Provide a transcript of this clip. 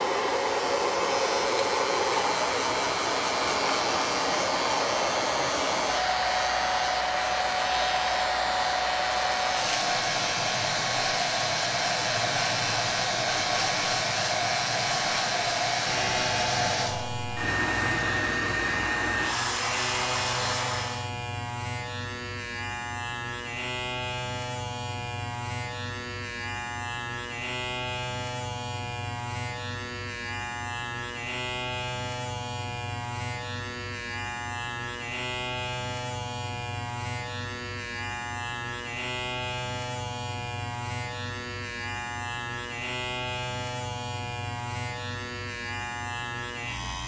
(no speech)